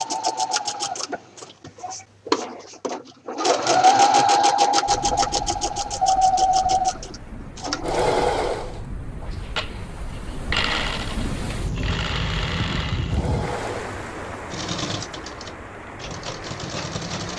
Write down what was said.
(no speech)